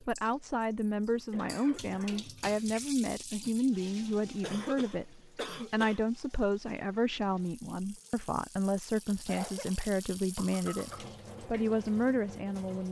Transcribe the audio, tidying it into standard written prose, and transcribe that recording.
But outside the members of my own family, I have never met a human being who had even heard of it. And I don't suppose I ever shall meet one, or fought unless circumstances imperatively demanded it. But he was a murderous animal when